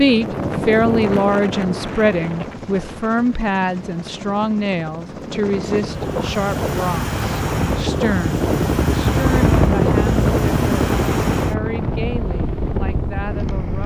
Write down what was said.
Feet fairly large and spreading, with firm pads and strong nails to resist sharp rocks. Stern of the handle carried gaily like that of a